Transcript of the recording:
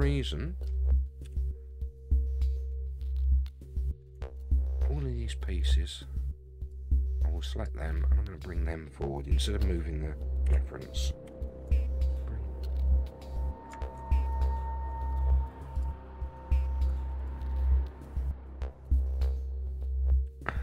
reason, all of these pieces, I will select them and I'm going to bring them forward instead of moving the reference.